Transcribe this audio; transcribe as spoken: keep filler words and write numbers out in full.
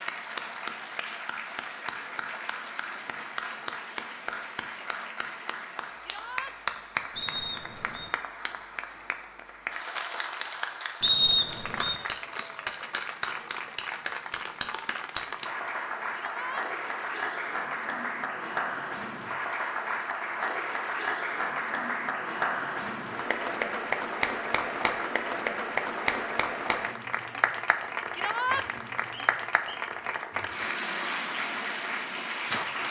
(no speech)